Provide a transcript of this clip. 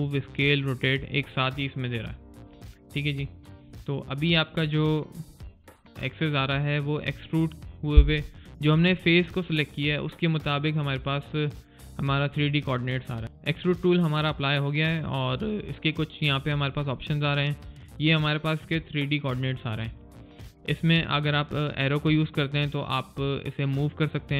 Move, scale, rotate एक साथ ही इसमें दे रहा है। ठीक है जी। तो अभी आपका जो एक्सेस आ रहा है वो एक्सट्रूड हुए हुए जो हमने फेस को सिलेक्ट किया है उसके मुताबिक हमारे पास हमारा 3D कोऑर्डिनेट्स आ रहा है। एक्सट्रूड टूल हमारा अप्लाई हो गया है और इसके कुछ यहाँ पे हमारे पास ऑप्शंस आ रहे हैं। ये हमारे पास इसके 3D कोऑर्डिनेट्स आ रहे हैं। इसमें अगर आप एरो को यूज़ करते हैं तो आप इसे मूव कर सकते हैं,